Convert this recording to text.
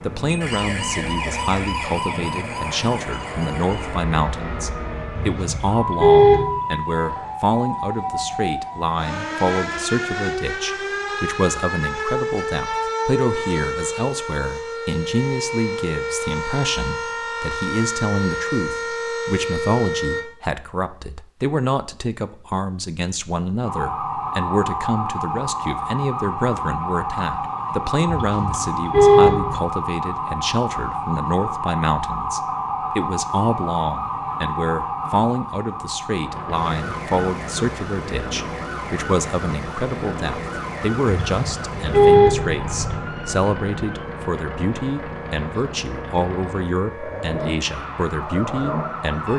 The plain around the city was highly cultivated and sheltered from the north by mountains. It was oblong, and where falling out of the straight line followed the circular ditch, which was of an incredible depth. Plato here, as elsewhere, ingeniously gives the impression that he is telling the truth, which mythology had corrupted. They were not to take up arms against one another, and were to come to the rescue if any of their brethren were attacked. The plain around the city was highly cultivated and sheltered from the north by mountains. It was oblong, and where falling out of the straight line followed the circular ditch, which was of an incredible depth. They were a just and famous race, celebrated for their beauty and virtue all over Europe and Asia, for their beauty and virtue.